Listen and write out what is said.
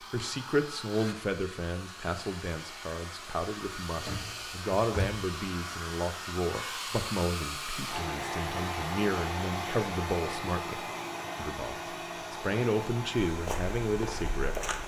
Her secrets old feather fans, tasseled dance cards, powdered with musk, a god of amber beads in her locked drawer. Buck Mulligan peeped an instant under the mirror and then covered the bowl smartly with her box, sprang it open too, and having lit a cigarette,